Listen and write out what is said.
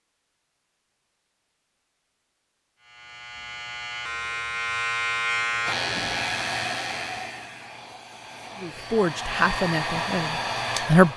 We forged half a neck ahead, and her